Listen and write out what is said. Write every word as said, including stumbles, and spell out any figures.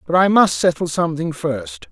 But I must settle something first.